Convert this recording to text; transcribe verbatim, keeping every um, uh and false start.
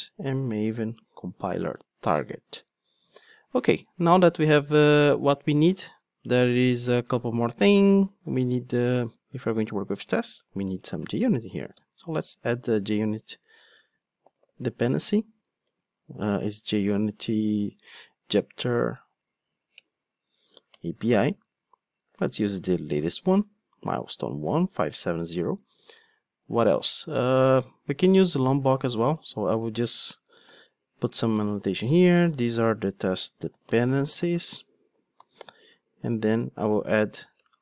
and Maven compiler target. Okay, now that we have uh, what we need, there is a couple more things. We need, uh, if we're going to work with tests, we need some JUnit here. So let's add the JUnit dependency. Uh, is JUnit Jupyter A P I. Let's use the latest one, milestone one five seven zero. What else? Uh, we can use Lombok as well. So I will just put some annotation here. These are the test dependencies. And then I will add